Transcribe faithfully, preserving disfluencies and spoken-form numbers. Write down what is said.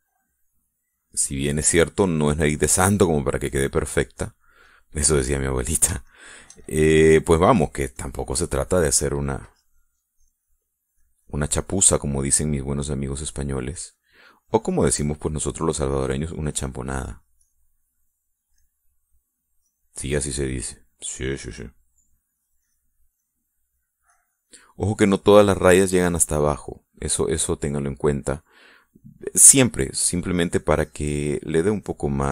Si bien es cierto, no es nariz de santo como para que quede perfecta. Eso decía mi abuelita. Eh, pues vamos, que tampoco se trata de hacer una... una chapuza, como dicen mis buenos amigos españoles. O como decimos pues nosotros los salvadoreños, una champonada. Sí, así se dice. Sí, sí, sí. Ojo que no todas las rayas llegan hasta abajo. Eso, eso ténganlo en cuenta. Siempre, simplemente para que le dé un poco más